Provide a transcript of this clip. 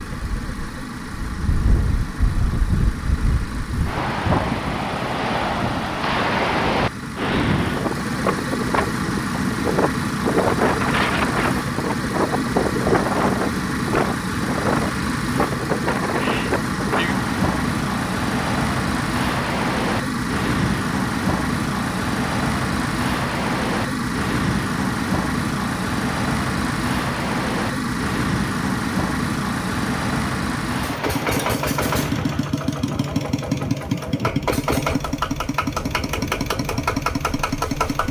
(no speech)